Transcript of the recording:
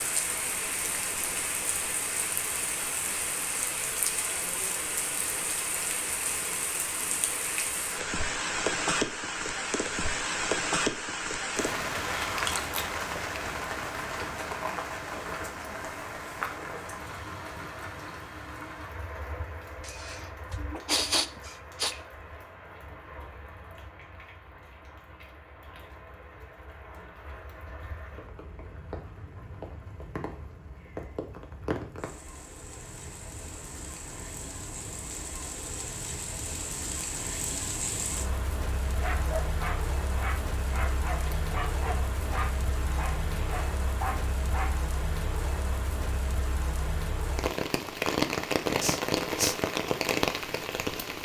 (no speech)